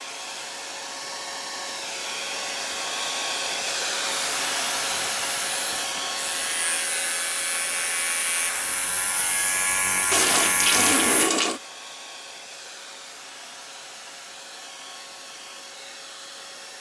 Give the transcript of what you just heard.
(no speech)